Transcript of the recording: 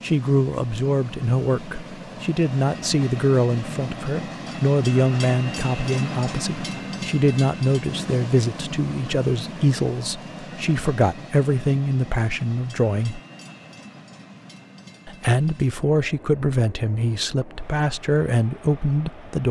She grew absorbed in her work. She did not see the girl in front of her, nor the young man copying opposite. She did not notice their visits to each other's easels. She forgot everything in the passion of drawing. And before she could prevent him, he slipped past her and opened the door.